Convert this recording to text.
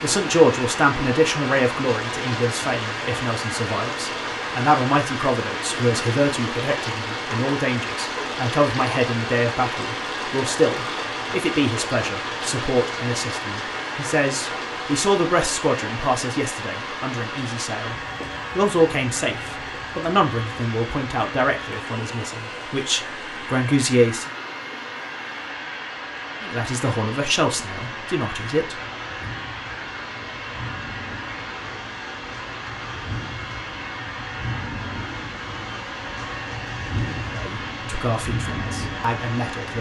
The St George will stamp an additional ray of glory to England's fame if Nelson survives, and that almighty Providence, who has hitherto protected me in all dangers and covered my head in the day of battle, will still, if it be his pleasure, support and assist me. He says, "We saw the Brest squadron pass us yesterday under an easy sail. Yours all came safe, but the numbering thing will point out directly if one is missing." Which Grangousier... That is the horn of a shell snail. Do not eat it. Took our feet from us, and nettled